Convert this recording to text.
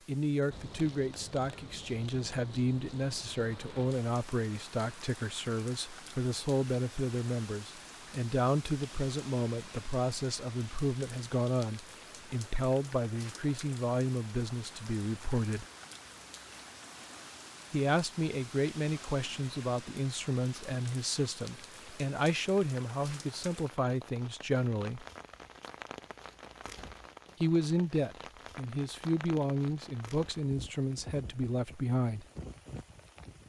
In New York, the two great stock exchanges have deemed it necessary to own and operate a stock ticker service for the sole benefit of their members, and down to the present moment the process of improvement has gone on, impelled by the increasing volume of business to be reported. He asked me a great many questions about the instruments and his system, and I showed him how he could simplify things generally. He was in debt, and his few belongings in books and instruments had to be left behind.